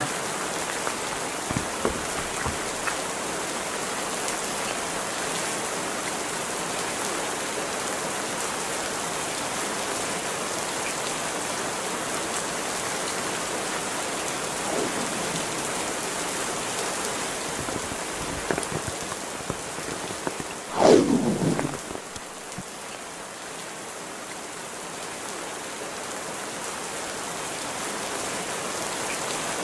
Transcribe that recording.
(no speech)